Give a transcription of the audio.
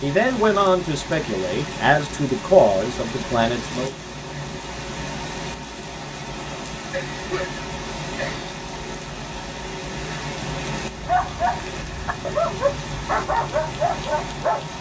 He then went on to speculate as to the cause of the planet's motion.